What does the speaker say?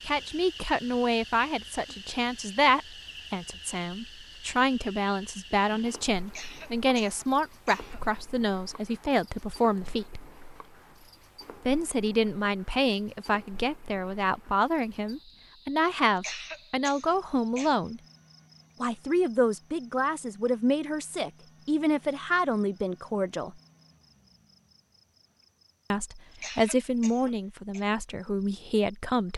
Catch me cutting away if I had such a chance as that, answered Sam, trying to balance his bat on his chin and getting a smart rap across the nose as he failed to perform the feat. Ben said he didn't mind paying if I could get there without bothering him, and I have, and I'll go home alone. Why, 3 of those big glasses would have made her sick, even if it had only been cordial. As if in mourning for the master whom he had come to